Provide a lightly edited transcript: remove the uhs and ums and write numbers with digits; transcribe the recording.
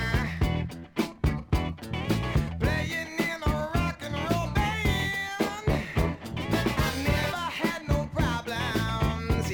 (no speech)